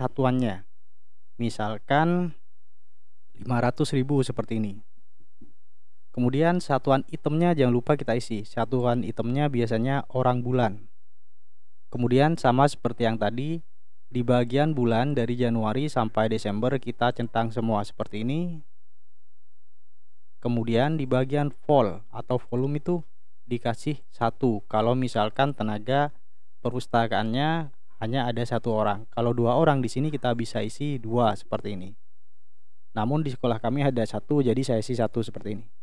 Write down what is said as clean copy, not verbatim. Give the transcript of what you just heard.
satuannya. Misalkan 500.000 seperti ini. Kemudian satuan itemnya jangan lupa kita isi. Satuan itemnya biasanya orang bulan. Kemudian sama seperti yang tadi, di bagian bulan dari Januari sampai Desember kita centang semua seperti ini. Kemudian di bagian vol atau volume itu dikasih 1 kalau misalkan tenaga perpustakaannya hanya ada 1 orang. Kalau 2 orang di sini kita bisa isi 2 seperti ini. Namun di sekolah kami ada 1, jadi saya isi 1 seperti ini.